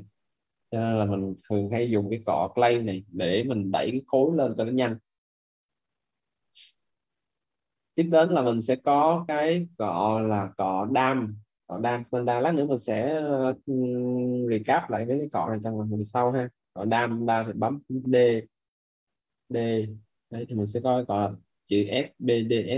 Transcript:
cho nên là mình thường hay dùng cái cọ clay này để mình đẩy cái khối lên cho nó nhanh. Tiếp đến là mình sẽ có cái cọ là cọ đam. Mình lát nữa mình sẽ recap lại cái cọ này trong phần sau ha. Cọ đam thì bấm D. Đấy thì mình sẽ có cọ chữ SBD